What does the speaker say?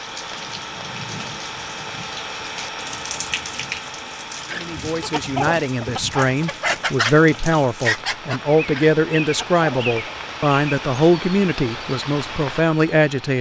Many voices uniting in this stream was very powerful and altogether indescribable. Find that the whole community was most profoundly agitated.